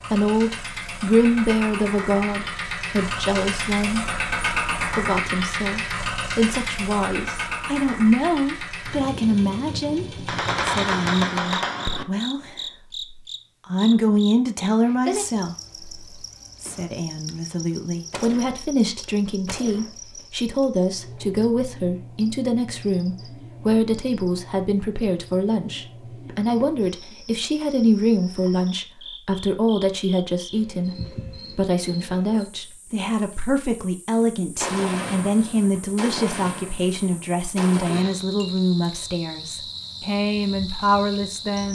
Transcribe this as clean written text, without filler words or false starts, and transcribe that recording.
An old, grim beard of a god, a jealous one, forgot himself in such wise. I don't know, but I can imagine, said Annie. Well, I'm going in to tell her myself, said Anne resolutely. When we had finished drinking tea, she told us to go with her into the next room, where the tables had been prepared for lunch, and I wondered if she had any room for lunch after all that she had just eaten, but I soon found out. They had a perfectly elegant tea, and then came the delicious occupation of dressing in Diana's little room upstairs. Came and powerless then,